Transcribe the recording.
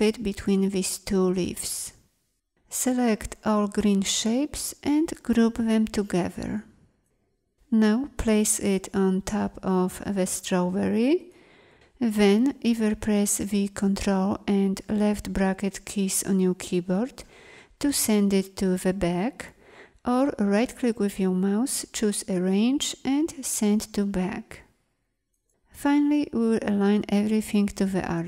fit between these two leaves. Select all green shapes and group them together. Now place it on top of the strawberry. Then either press the Ctrl and left bracket keys on your keyboard to send it to the back, or right-click with your mouse, choose Arrange and Send to Back. Finally, we will align everything to the artwork.